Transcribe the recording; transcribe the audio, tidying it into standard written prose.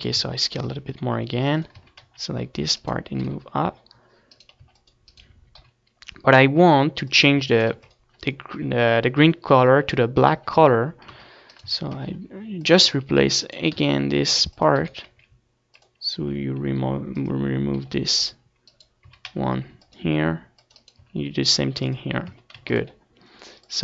Okay, so I scale a little bit more again. Select this part and move up. But I want to change the green color to the black color. So I just replace again this part. So you remove this one here. You do the same thing here. Good.